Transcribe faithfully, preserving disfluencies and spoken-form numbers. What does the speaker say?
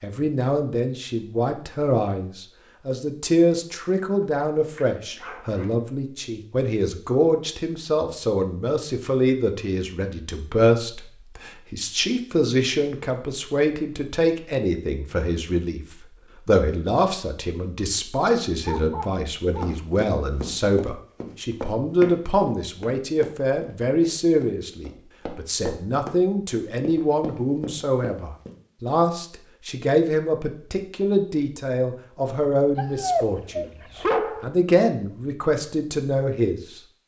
Every now and then she wiped her eyes, as the tears trickled down afresh her lovely cheek. When he has gorged himself so unmercifully that he is ready to burst, his chief physician can persuade him to take anything for his relief, though he laughs at him and despises his advice when he is well and sober. She pondered upon this weighty affair very seriously, but said nothing to any one whomsoever. Last, she gave him a particular detail of her own misfortunes, and again requested to know his.